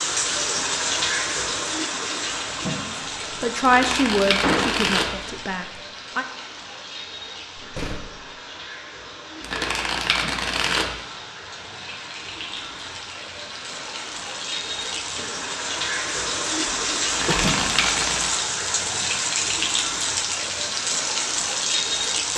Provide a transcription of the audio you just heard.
But try as she would, she could not get it back.